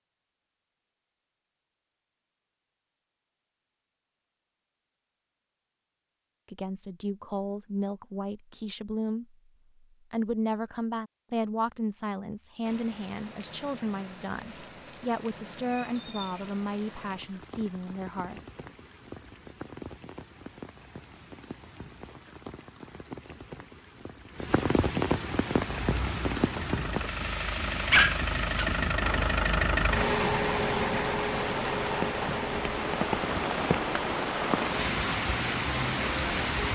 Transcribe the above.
against a dew-cold, milk-white Keisha bloom, and would never come back. They had walked in silence, hand in hand, as children might have done, yet with the stir and throb of a mighty passion seething in their heart.